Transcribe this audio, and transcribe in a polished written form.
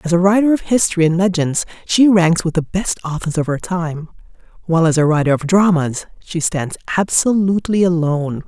As a writer of history and legends, she ranks with the best authors of her time. While as a writer of dramas, she stands absolutely alone.